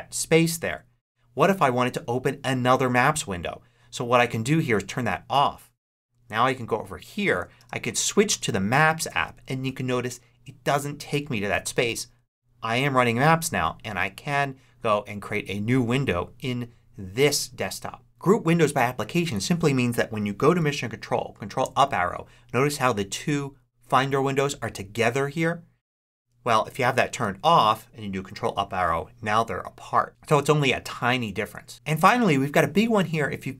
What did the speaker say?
space there. What if I wanted to open another Maps window? So what I can do here is turn that off. Now I can go over here. I could switch to the Maps app and you can notice it doesn't take me to that space. I am running Maps now and I can go and create a new window in this desktop. Group windows by application simply means that when you go to Mission Control, Control up arrow, notice how the two Finder windows are together here? Well, if you have that turned off and you do Control up arrow, now they're apart. So it's only a tiny difference. And finally, we've got a big one here if you've